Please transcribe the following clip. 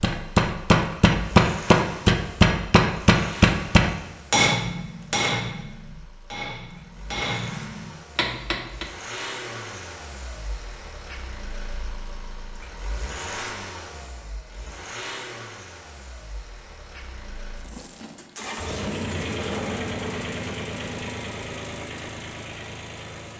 (no speech)